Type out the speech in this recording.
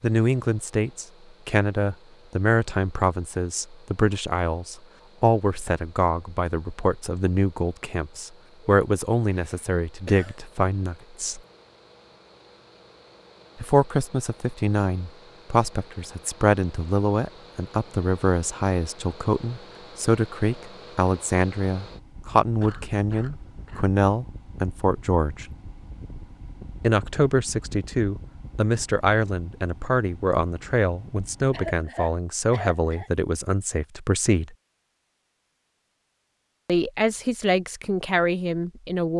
The New England states, Canada, the Maritime Provinces, the British Isles, all were set agog by the reports of the new gold camps, where it was only necessary to dig to find nuggets. Before Christmas of '59, prospectors had spread into Lillooet and up the river as high as Chilcotin, Soda Creek, Alexandria, Cottonwood Canyon, Quesnel, and Fort George. In October '62, a Mr. Ireland and a party were on the trail when snow began falling so heavily that it was unsafe to proceed. As his legs can carry him in a